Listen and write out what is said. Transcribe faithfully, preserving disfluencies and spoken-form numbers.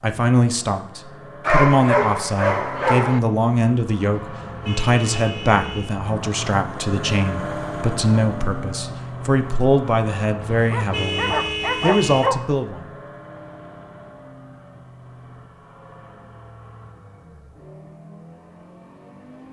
I finally stopped, put him on the offside, gave him the long end of the yoke, and tied his head back with that halter strap to the chain, but to no purpose, for he pulled by the head very heavily. They resolved to build one.